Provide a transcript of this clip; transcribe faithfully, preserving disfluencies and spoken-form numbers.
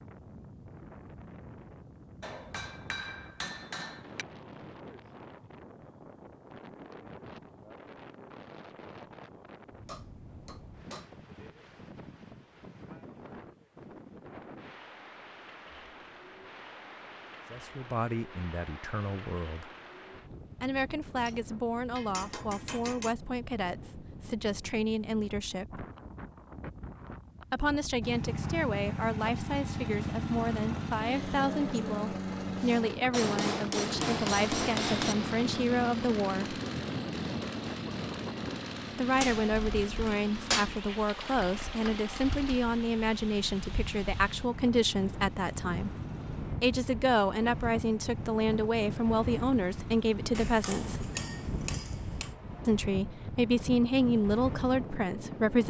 Possess your body in that eternal world. An American flag is borne aloft while four West Point cadets suggest training and leadership. Upon this gigantic stairway are life-size figures of more than five thousand people, nearly everyone of which is a live sketch of some French hero of the war. The writer went over these ruins after the war closed, and it is simply beyond the imagination to picture the actual conditions at that time. Ages ago, an uprising took the land away from wealthy owners and gave it to the peasants. The peasantry may be seen hanging little colored prints representing